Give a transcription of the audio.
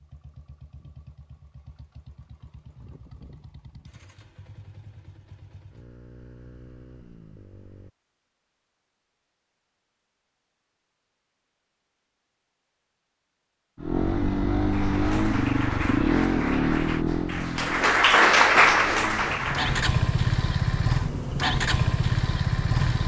(no speech)